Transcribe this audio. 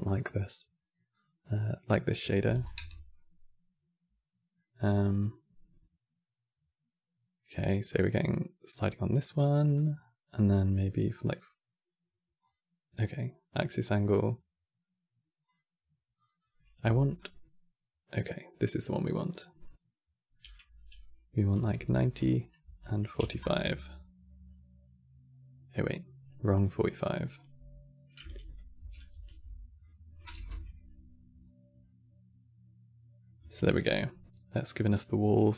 like this shader. Okay, so we're getting sliding on this one, and then maybe for like, okay, axis angle. Okay, this is the one we want. We want like 90 and 45. Oh wait, wrong 45. So there we go. That's given us the wall